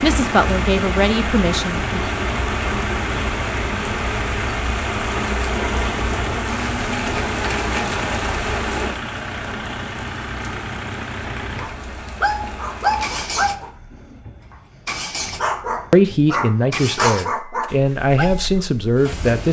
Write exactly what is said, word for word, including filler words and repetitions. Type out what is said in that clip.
Missus Butler gave a ready permission. Great heat in nitrous air, and I have since observed that this